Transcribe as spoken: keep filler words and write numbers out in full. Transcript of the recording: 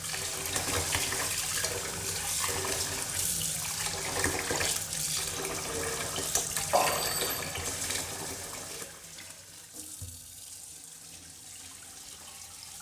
(no speech)